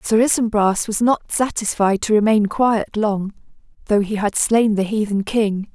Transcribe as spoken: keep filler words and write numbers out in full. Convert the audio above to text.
Sir Isumbras was not satisfied to remain quiet long. Though he had slain the heathen king,